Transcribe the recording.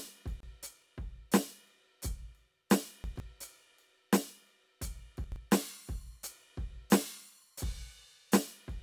(no speech)